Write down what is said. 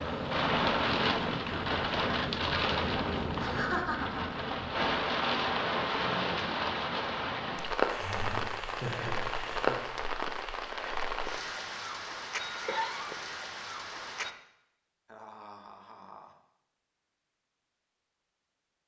(no speech)